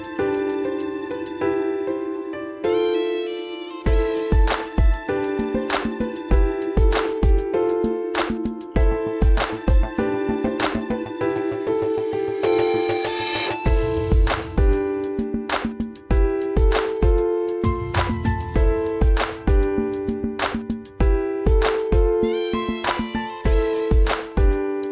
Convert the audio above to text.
(no speech)